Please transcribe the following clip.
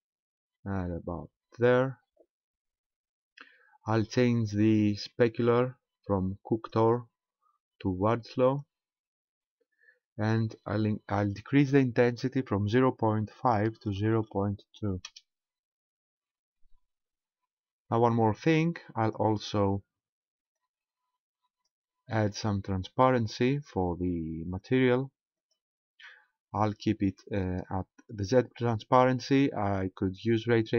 and about there. I'll change the specular from Kuctor to Wardslaw, and I'll decrease the intensity from 0.5 to 0.2. Now one more thing, I'll also add some transparency for the material. I'll keep it at the Z transparency. I could use ray tracing